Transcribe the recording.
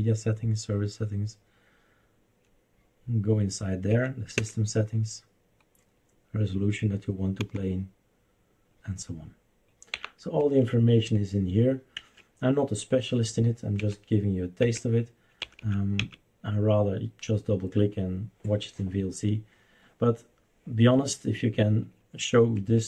media settings, service settings, go inside there, the system settings, resolution that you want to play in, and so on. So all the information is in here. I'm not a specialist in it, I'm just giving you a taste of it. I'd rather just double click and watch it in VLC. But be honest, if you can show this